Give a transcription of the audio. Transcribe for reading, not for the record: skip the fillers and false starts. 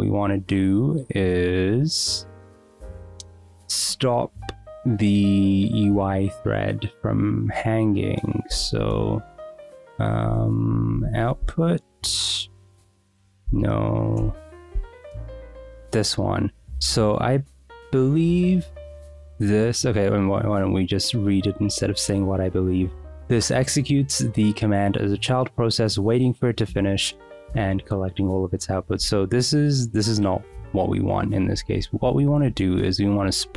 we want to do is stop the UI thread from hanging. So output, no, this one. So I believe this, okay, why don't we just read it instead of saying what I believe. This executes the command as a child process, waiting for it to finish and collecting all of its outputs. So this is not what we want in this case. What we want to do is we want to